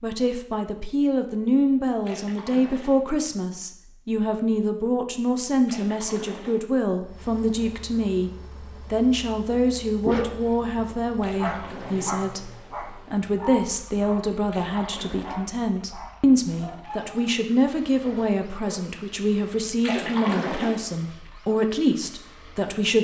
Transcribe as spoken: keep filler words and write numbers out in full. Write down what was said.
But if by the peal of the noon bells on the day before Christmas you have neither brought nor sent a message of goodwill from the Duke to me, then shall those who want war have their way," he said. And with this the elder brother had to be content. It means me that we should never give away a present which we have received from another person, or at least that we should